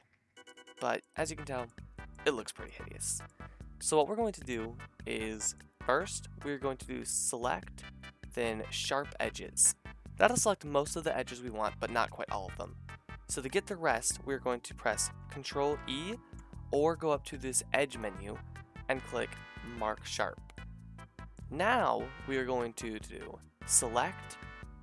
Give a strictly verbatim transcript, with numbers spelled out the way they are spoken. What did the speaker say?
but as you can tell, it looks pretty hideous. So what we're going to do is, first, we're going to do select, then sharp edges. That'll select most of the edges we want, but not quite all of them. So to get the rest, we're going to press control E, or go up to this edge menu and click Mark Sharp. Now we are going to do select,